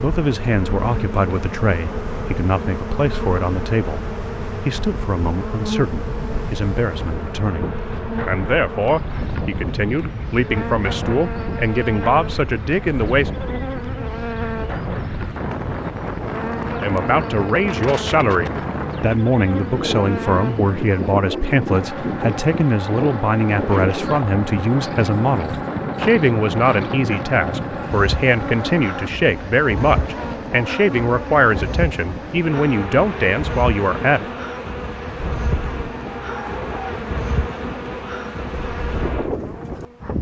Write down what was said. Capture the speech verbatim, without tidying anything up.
Both of his hands were occupied with the tray. He could not make a place for it on the table. He stood for a moment uncertain, his embarrassment returning. "And therefore," he continued, leaping from his stool, and giving Bob such a dig in the waist, "am about to raise your salary." That morning the bookselling firm where he had bought his pamphlets had taken his little binding apparatus from him to use as a model. Shaving was not an easy task, for his hand continued to shake very much, and shaving requires attention even when you don't dance while you are at it.